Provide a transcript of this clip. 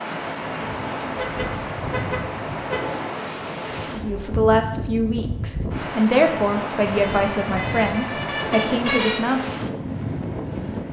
you for the last few weeks, and therefore, by the advice of my friends, I came to this mountain.